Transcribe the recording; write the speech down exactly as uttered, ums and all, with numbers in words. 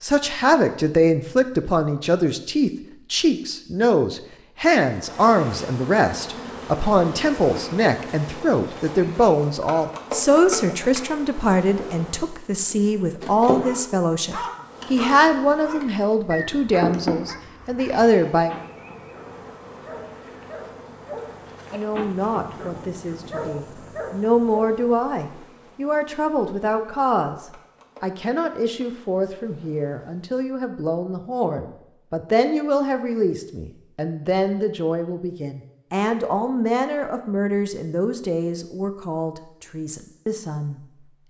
Such havoc did they inflict upon each other's teeth, cheeks, nose, hands, arms, and the rest, upon temples, neck, and throat, that their bones all... So Sir Tristram departed, and took the sea with all his fellowship. He had one of them held by two damsels, and the other by... I know not what this is to be, no more do I. You are troubled without cause. I cannot issue forth from here until you have blown the horn, but then you will have released me, and then the joy will begin. And all manner of murders in those days were called treason. The sun.